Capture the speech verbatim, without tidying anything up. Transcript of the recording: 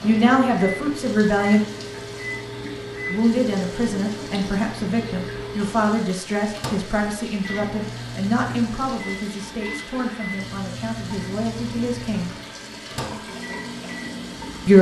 You now have the fruits of rebellion, wounded and a prisoner, and perhaps a victim. Your father distressed, his privacy interrupted, and not improbably his estates torn from him on account of his loyalty to his king.